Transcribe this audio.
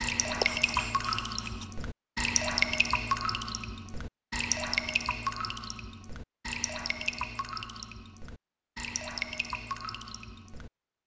(no speech)